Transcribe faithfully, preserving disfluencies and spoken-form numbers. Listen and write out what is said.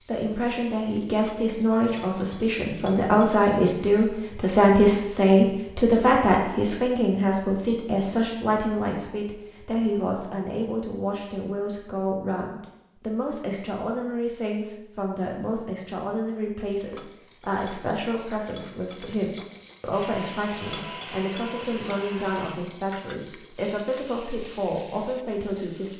The impression that he gets his knowledge or suspicions from the outside is due, the scientists say, to the fact that his thinking has proceeded at such lightning like speed that he was unable to watch the wheels go round. The most extraordinary things from the most extraordinary places are especial preferences with him. Overexcitement and the consequent running down of his batteries is a physical pitfall often fatal to his